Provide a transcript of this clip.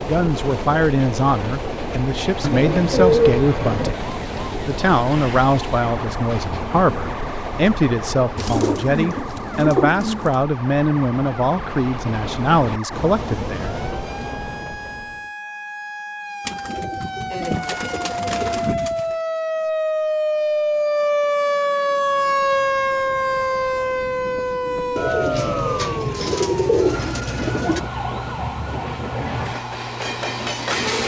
Guns were fired in his honor, and the ships made themselves gay with bunting. The town, aroused by all this noise in the harbor, emptied itself upon the jetty, and a vast crowd of men and women of all creeds and nationalities collected there.